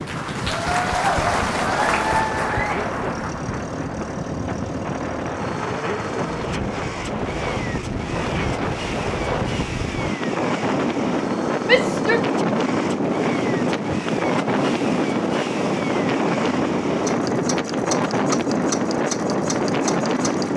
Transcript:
(no speech)